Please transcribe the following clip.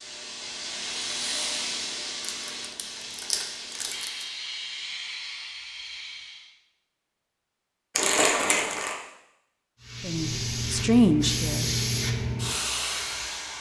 Strange here.